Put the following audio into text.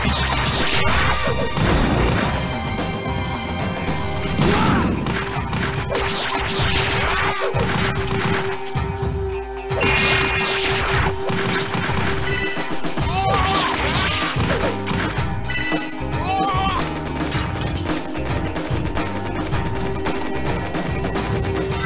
(no speech)